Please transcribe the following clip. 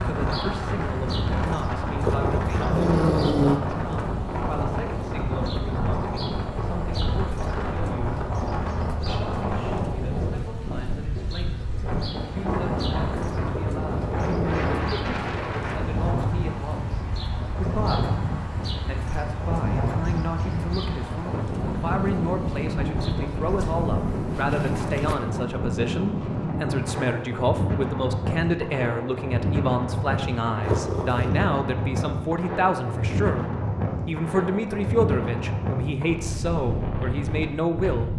So the first signal of the technology means loud and sharp, while the second signal of the technology means something important to you. Several times and explain them. Use them to be allowed. And it all be at once. Goodbye. And passed by, trying not even to look at his father. If I were in your place, I should simply throw it all up, rather than stay on in such a position, answered Smerdukov with the most candid air, looking at Ivan's flashing eyes. Die now, there'd be some 40,000 for sure. Even for Dmitri Fyodorovich, whom he hates so, for he's made no will.